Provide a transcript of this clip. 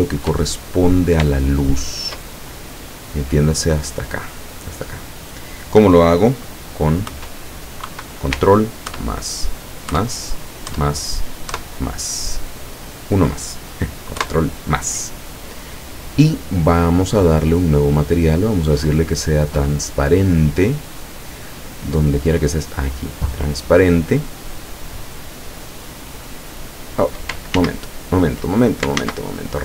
que corresponde a la luz, entiéndase hasta acá, hasta acá. ¿Cómo lo hago? Con control más, uno más, control más, y vamos a darle un nuevo material. Vamos a decirle que sea transparente, donde quiera que sea, aquí, transparente. Oh, momento,